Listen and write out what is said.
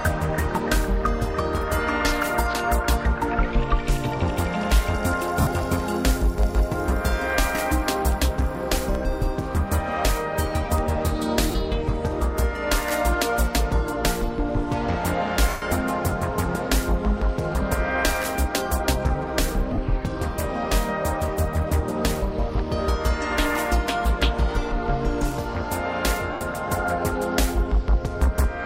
(no speech)